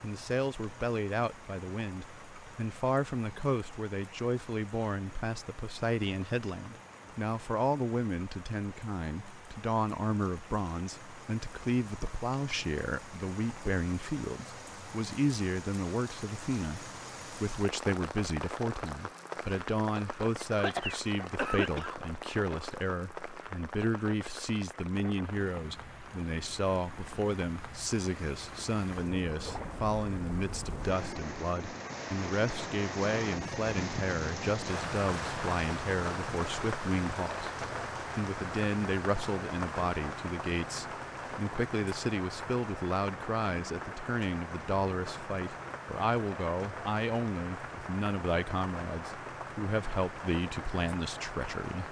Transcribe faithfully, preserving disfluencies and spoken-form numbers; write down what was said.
and the sails were bellied out by the wind, and far from the coast were they joyfully borne past the Poseidian headland. Now for all the women to tend kine, to don armor of bronze, and to cleave with the plowshare the wheat-bearing fields, was easier than the works of Athena, with which they were busied aforetime. But at dawn both sides perceived the fatal and cureless error, and bitter grief seized the minion heroes when they saw before them Cyzicus, son of Aeneas, fallen in the midst of dust and blood, and the rest gave way and fled in terror, just as doves fly in terror before swift-winged hawks. And with a din they rustled in a body to the gates, and quickly the city was filled with loud cries at the turning of the dolorous fight. For I will go, I only, with none of thy comrades, who have helped thee to plan this treachery.